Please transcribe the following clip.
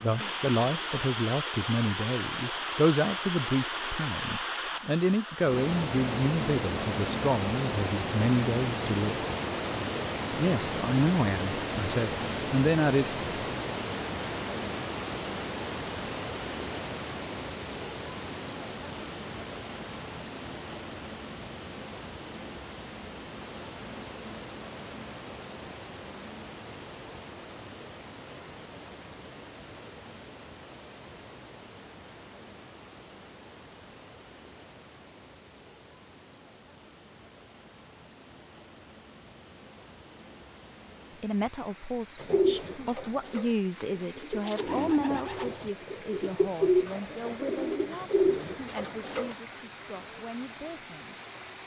Thus the life that has lasted many days goes out with a brief pang, and in its going gives new vigour to the strong that have many days to live. "Yes, I know I am," I said, and then added, in a matter of horse flesh, of what use is it to have all manner of good gifts if your horse won't go whither you love him, and refuses to stop when you bid him?